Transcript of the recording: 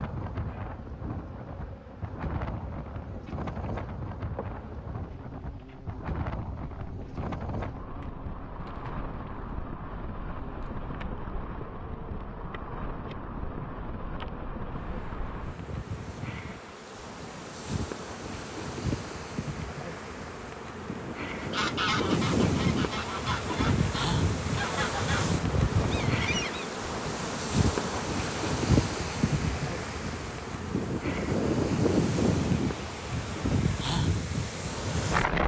(no speech)